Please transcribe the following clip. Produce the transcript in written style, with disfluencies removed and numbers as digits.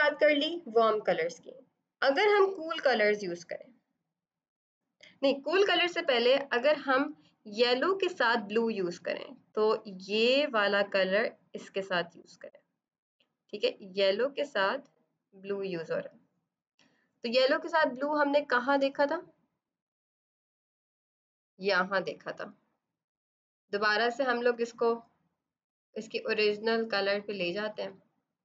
बात कर ली warm colours की। अगर हम कूल कलर्स यूज करें, नहीं कूल कलर से पहले अगर हम येलो के साथ ब्लू यूज करें तो ये वाला कलर इसके साथ यूज करें, ठीक है। येलो के साथ ब्लू यूज हो रहा है, तो येलो के साथ ब्लू हमने कहाँ देखा था, यहाँ देखा था। दोबारा से हम लोग इसको इसकी ओरिजिनल कलर पे ले जाते हैं,